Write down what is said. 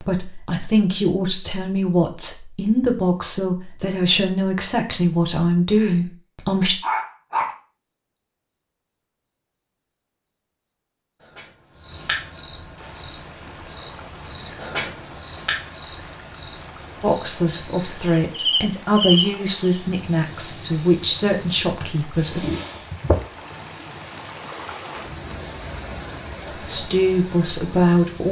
But I think you ought to tell me what's in the box so that I shall know exactly what I'm doing. Boxes of thread and other useless knickknacks to which certain shopkeepers stupors about